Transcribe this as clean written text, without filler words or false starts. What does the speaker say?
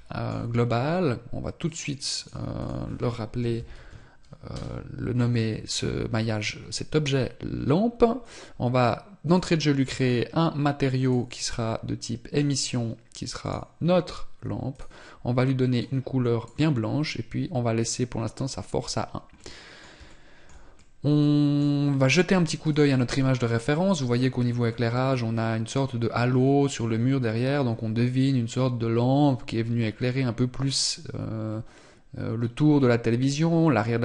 global. On va tout de suite le rappeler, le nommer ce maillage, cet objet lampe. On va d'entrée de jeu lui créer un matériau qui sera de type émission, qui sera notre lampe. On va lui donner une couleur bien blanche et puis on va laisser pour l'instant sa force à 1. On va jeter un petit coup d'œil à notre image de référence. Vous voyez qu'au niveau éclairage, on a une sorte de halo sur le mur derrière, donc on devine une sorte de lampe qui est venue éclairer un peu plus le tour de la télévision, l'arrière de